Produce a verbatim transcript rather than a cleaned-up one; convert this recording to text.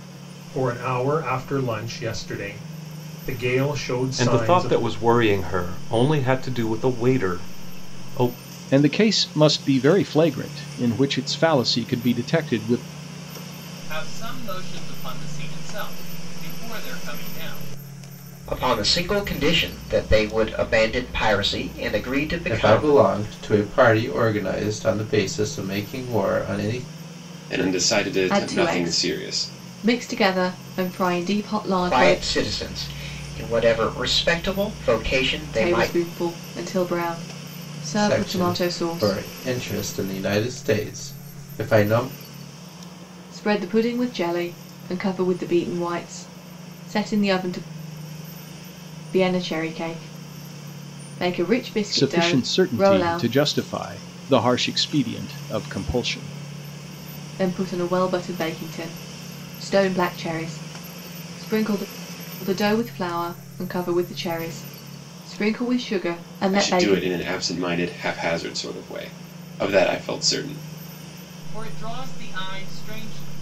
For an hour after lunch yesterday, the gale showed signs. And the thought that was worrying her only had to do with a waiter. Oh. And the case must be very flagrant, in which its fallacy could be detected with. Have some motions upon the scene itself, before they're coming down. Upon the single condition that they would abandon piracy and agree to become. If I belonged to a party organized on the basis of making war on any. And then decided to attempt nothing eggs. serious. Mixed together and fry in deep hot lard. Quiet citizens, in whatever respectable vocation they might. Tablespoonful until brown. Serve with tomato sauce. For interest in the United States. If I know. Spread the pudding with jelly and cover with the beaten whites. Set in the oven to. Vienna cherry cake. Make a rich biscuit Sufficient dough. Certainty roll out. To justify the harsh expedient of compulsion. Then put in a well-buttered baking tin. Stone black cherries. Sprinkle the, the dough with flour and cover with the cherries. Sprinkle with sugar and let bake. I should do it in an absent-minded, haphazard sort of way. Of that I felt certain. For it draws the eye strangely.